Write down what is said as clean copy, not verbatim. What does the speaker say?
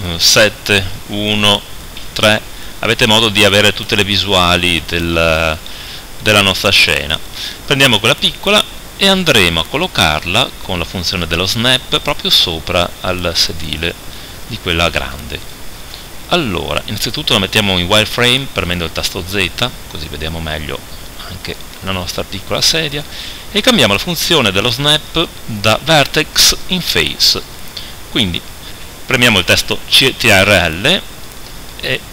7, 1, 3, avete modo di avere tutte le visuali della nostra scena. Prendiamo quella piccola e andremo a collocarla con la funzione dello snap proprio sopra al sedile di quella grande. Allora, innanzitutto la mettiamo in wireframe premendo il tasto Z, così vediamo meglio anche la nostra piccola sedia, e cambiamo la funzione dello snap da vertex in face. Quindi premiamo il tasto CTRL e